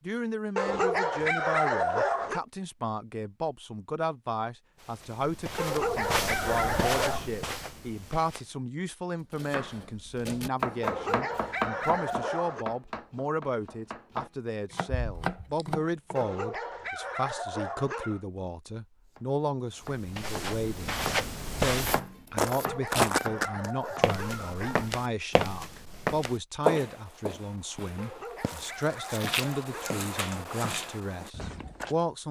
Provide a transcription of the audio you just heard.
During the remainder of the journey by rail, Captain Spark gave Bob some good advice as to how to conduct himself while aboard the ship. He imparted some useful information concerning navigation and promised to show Bob more about it after they had sailed. Bob hurried forward as fast as he could through the water, no longer swimming but wading. Still, I ought to be thankful I'm not drowned or eaten by a shark. Bob was tired after his long swim and stretched out under the trees on the grass to rest. Walks